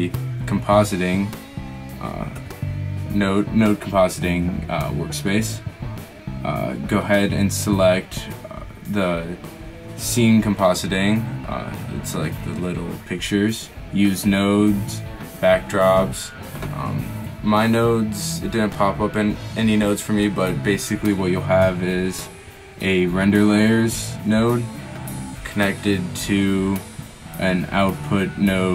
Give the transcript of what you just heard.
compositing, node compositing workspace. Go ahead and select the scene compositing. It's like the little pictures. Use nodes, backdrops. My nodes, it didn't pop up in any nodes for me, but basically what you'll have is a render layers node connected to an output node